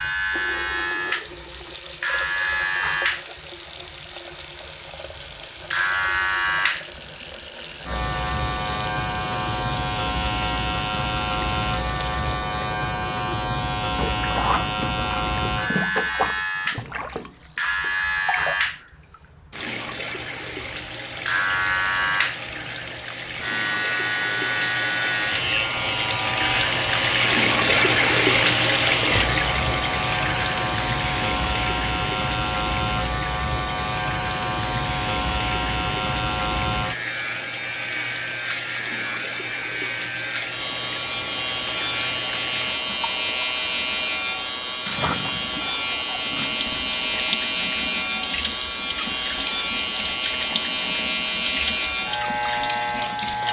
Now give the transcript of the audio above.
(no speech)